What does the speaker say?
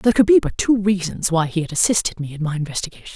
There could be but two reasons why he had assisted me in my investigation.